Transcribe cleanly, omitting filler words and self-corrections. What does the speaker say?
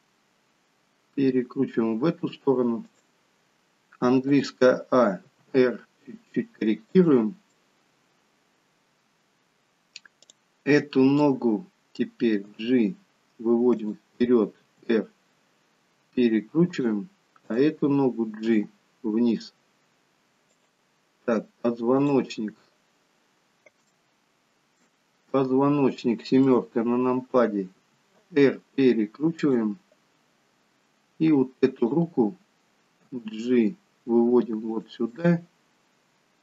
Перекручиваем в эту сторону. Английское А, R чуть-чуть корректируем. Эту ногу теперь G выводим вперед, R перекручиваем, а эту ногу G вниз. Так, позвоночник. Позвоночник семерка на нампаде. R перекручиваем. И вот эту руку G выводим вот сюда.